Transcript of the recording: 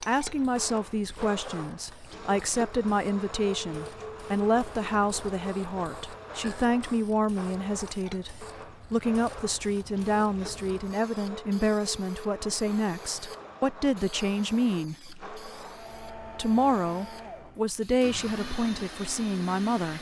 Asking myself these questions, I accepted my invitation and left the house with a heavy heart. She thanked me warmly and hesitated, looking up the street and down the street in evident embarrassment what to say next. What did the change mean? Tomorrow was the day she had appointed for seeing my mother.